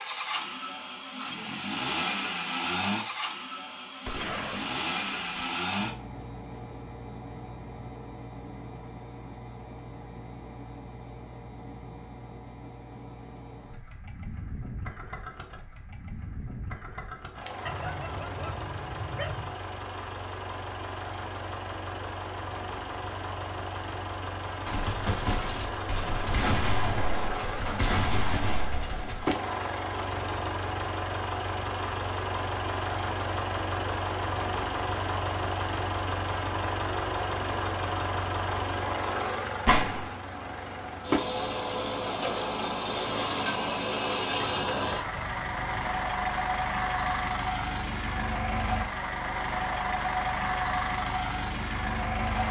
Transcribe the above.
(no speech)